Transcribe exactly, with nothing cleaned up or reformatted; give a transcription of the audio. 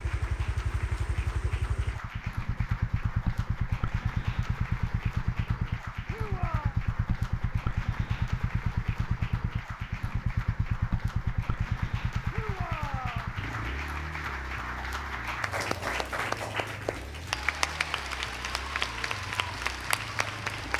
(no speech)